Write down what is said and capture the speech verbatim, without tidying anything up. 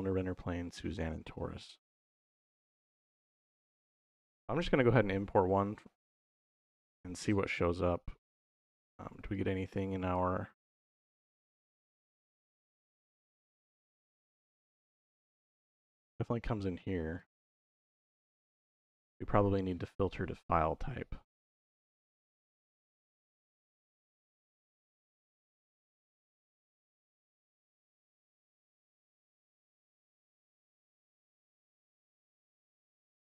lunar inner plane, Suzanne, and Taurus. I'm just going to go ahead and import one and see what shows up. Um, do we get anything in our... Definitely comes in here. We probably need to filter to file type.